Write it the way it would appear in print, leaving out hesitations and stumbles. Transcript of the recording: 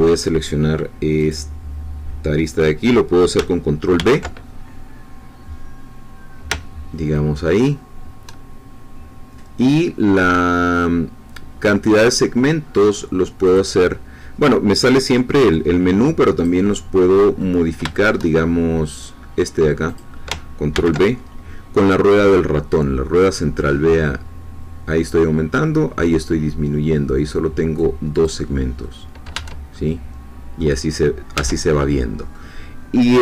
Voy a seleccionar esta arista de aquí, lo puedo hacer con control B, digamos ahí, y la cantidad de segmentos los puedo hacer, bueno, me sale siempre el menú, pero también los puedo modificar, digamos este de acá, control B, con la rueda del ratón, la rueda central. Vea, ahí estoy aumentando, ahí estoy disminuyendo, ahí solo tengo 2 segmentos, ¿sí? Y así se va viendo. Y